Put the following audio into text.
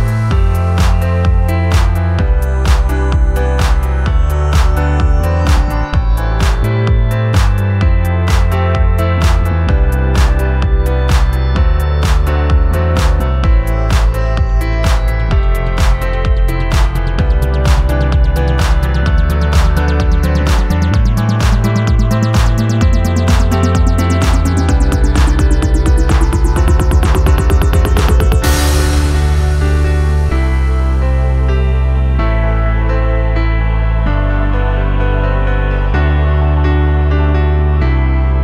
(no speech)